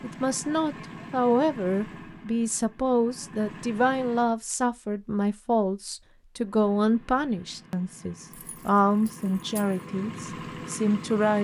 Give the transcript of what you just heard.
It must not, however, be supposed that divine love suffered my faults to go unpunished. Alms and charities seem to rise